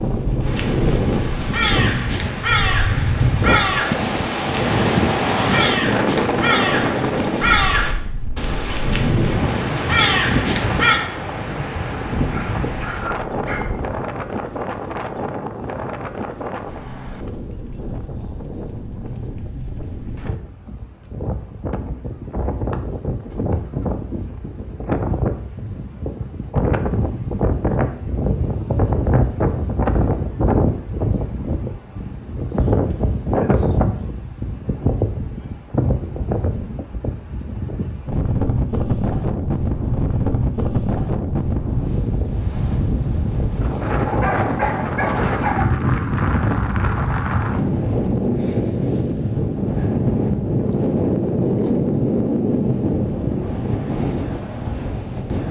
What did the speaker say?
Yes.